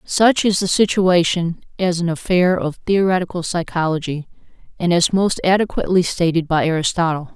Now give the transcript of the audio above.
Such is the situation as an affair of theoretical psychology, and as most adequately stated by Aristotle.